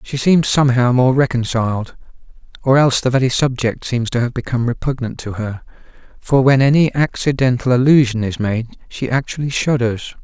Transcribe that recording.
She seemed somehow more reconciled, or else the very subject seems to have become repugnant to her, for when any accidental allusion is made, she actually shudders.